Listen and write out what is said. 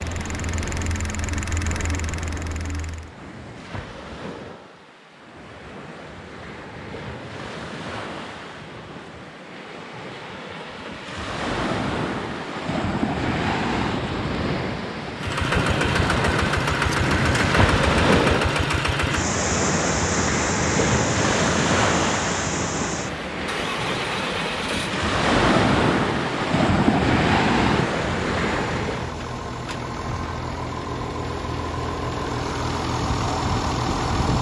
(no speech)